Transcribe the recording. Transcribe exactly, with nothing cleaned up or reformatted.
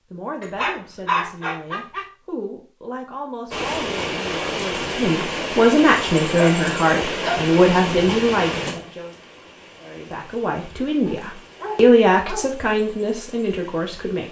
"The more the better," said Miss Amelia, who, like almost all girls who were courting, was a matchmaker in her heart, and would have been delighted that Joseph should carry back a wife to India. Daily acts of kindness and intercourse could make